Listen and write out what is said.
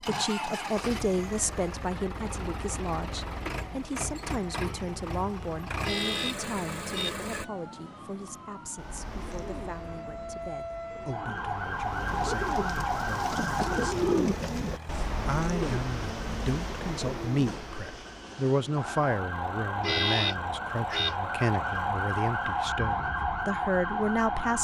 The chief of every day was spent by him at Lucas Lodge, and he sometimes returned to Longbourn only in time to make an apology for his absence before the family went to bed. Oh, don't consult me, Pret. There was no fire in the room where the man was crouching mechanically over the empty stove. The herd were now past